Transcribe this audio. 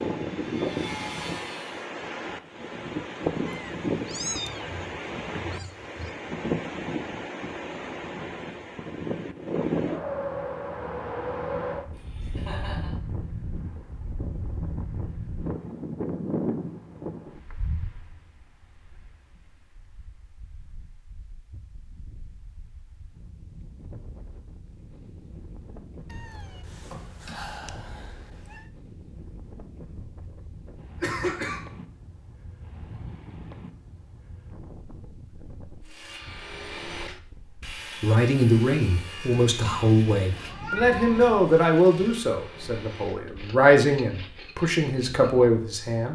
Riding in the rain almost the whole way. "Let him know that I will do so," said Napoleon, rising and pushing his cup away with his hand.